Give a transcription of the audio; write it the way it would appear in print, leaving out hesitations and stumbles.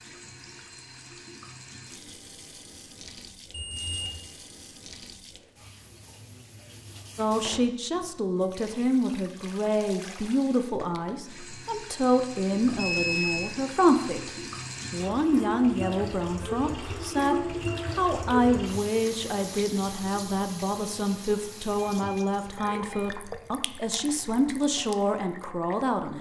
So she just looked at him with her great, beautiful eyes and toed in a little more with her front feet. One young yellow-brown frog said, "How I wish I did not have that bothersome fifth toe on my left hind foot," as she swam to the shore and crawled out on it.